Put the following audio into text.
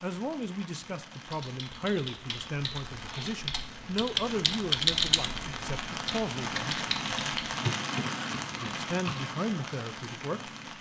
As long as we discussed the problem entirely from the standpoint of the physician, no other view of mental life except the causal one would stand behind the therapeutic work.